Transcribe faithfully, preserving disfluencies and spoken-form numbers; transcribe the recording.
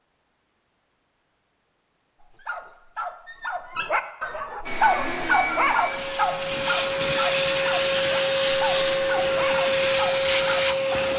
(no speech)